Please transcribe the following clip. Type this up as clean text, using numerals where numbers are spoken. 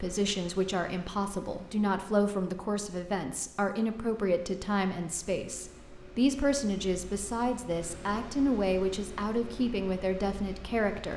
Positions which are impossible, do not flow from the course of events, are inappropriate to time and space. These personages, besides this, act in a way which is out of keeping with their definite character,